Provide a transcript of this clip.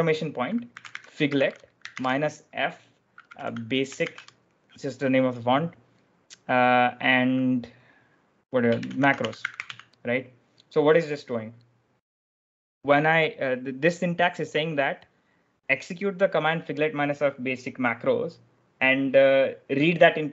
information point figlet minus f basic, just the name of the font, and what are macros, right? So what is this doing? When this syntax is saying that execute the command figlet minus f basic macros and read that into